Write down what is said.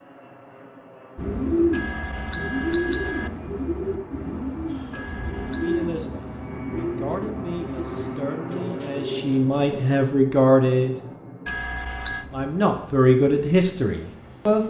Queen Elizabeth regarded me as sternly as she might have regarded. I'm not very good at history. Elizabeth